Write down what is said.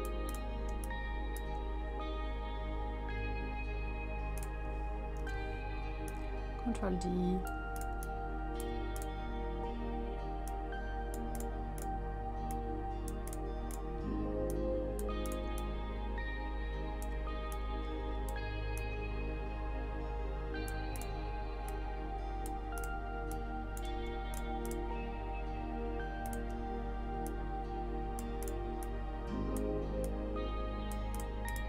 Control D.